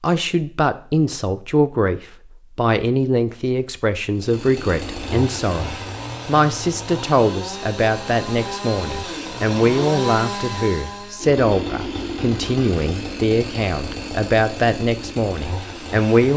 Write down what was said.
I should but insult your grief by any lengthy expressions of regret and sorrow. My sister told us about that next morning, and we all laughed at her, said Olga, continuing the account about that next morning, and we